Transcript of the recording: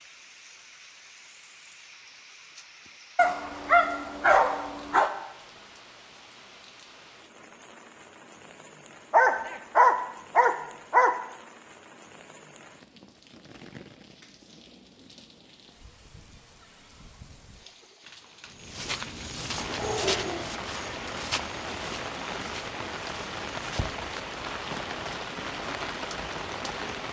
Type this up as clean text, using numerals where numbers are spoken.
(no speech)